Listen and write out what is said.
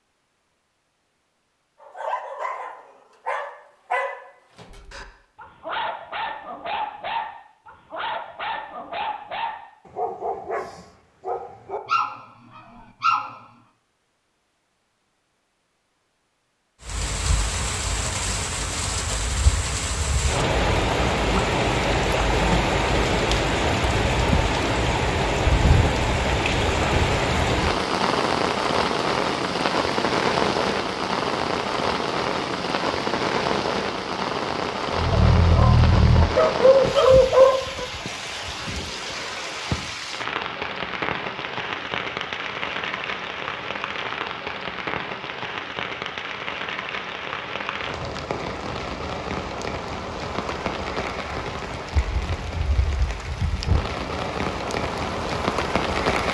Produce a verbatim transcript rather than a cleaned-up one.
(no speech)